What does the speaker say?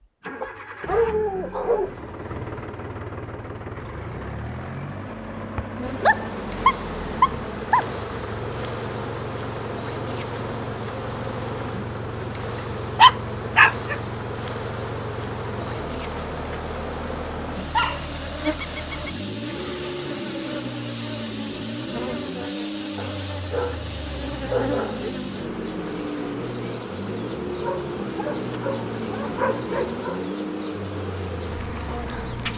(no speech)